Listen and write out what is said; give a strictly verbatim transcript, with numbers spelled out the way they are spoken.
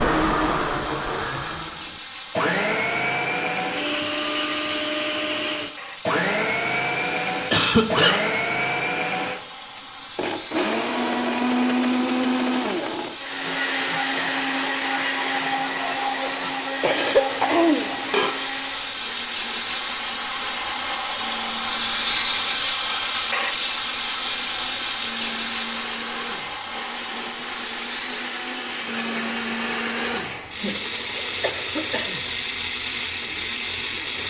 (no speech)